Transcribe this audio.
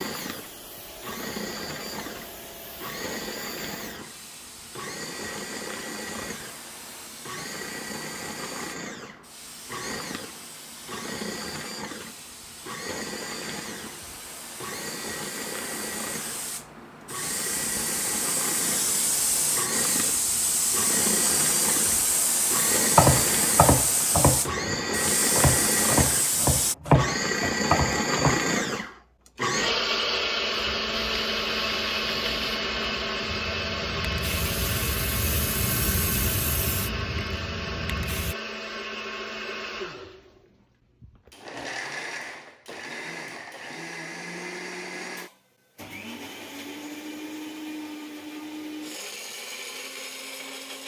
(no speech)